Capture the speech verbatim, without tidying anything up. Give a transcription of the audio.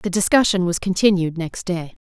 The discussion was continued next day.